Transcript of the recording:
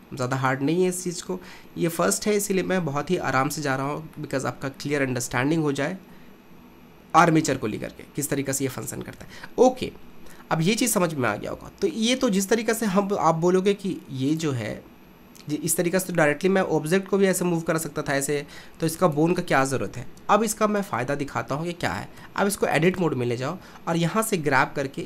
ज़्यादा हार्ड नहीं है इस चीज़ को। ये फर्स्ट है इसीलिए मैं बहुत ही आराम से जा रहा हूँ, बिकॉज आपका क्लियर अंडरस्टैंडिंग हो जाए आर्मेचर को लेकर के किस तरीके से ये फंक्शन करता है। ओके, अब ये चीज़ समझ में आ गया होगा। तो ये तो जिस तरीके से आप बोलोगे कि ये जो है इस तरीके से, तो डायरेक्टली मैं ऑब्जेक्ट को भी ऐसे मूव कर सकता था ऐसे, तो इसका बोन का क्या ज़रूरत है। अब इसका मैं फ़ायदा दिखाता हूँ कि क्या है। अब इसको एडिट मोड में ले जाओ और यहाँ से ग्रैब करके